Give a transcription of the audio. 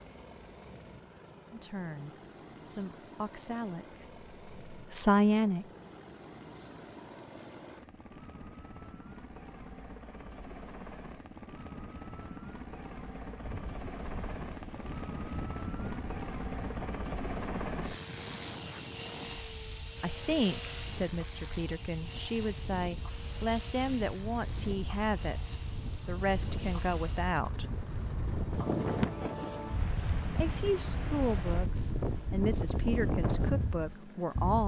Turn. Some oxalic. Cyanic. I think, said Mr. Peterkin, she would say, let them that want ye have it. The rest can go without. A few school books and Mrs. Peterkin's cookbook were all